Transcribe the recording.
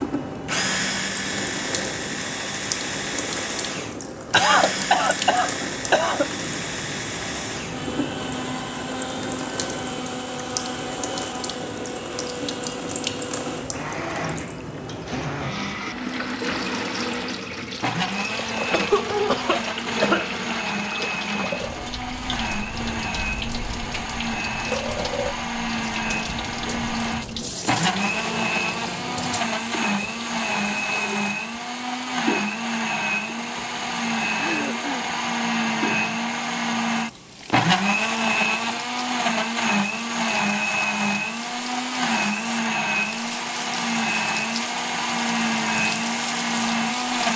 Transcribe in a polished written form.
(no speech)